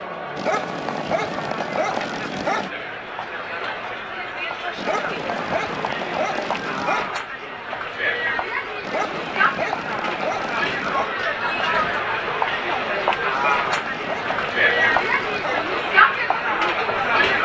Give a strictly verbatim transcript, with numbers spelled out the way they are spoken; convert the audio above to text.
(no speech)